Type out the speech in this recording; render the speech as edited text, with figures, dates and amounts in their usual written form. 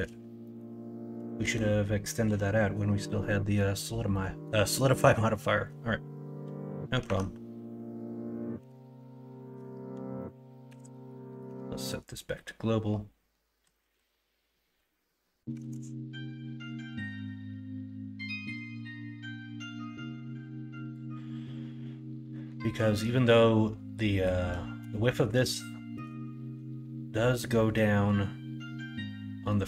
We should have extended that out when we still had the solidify modifier. Alright. No problem. Let's set this back to global. Because even though the width of this does go down on the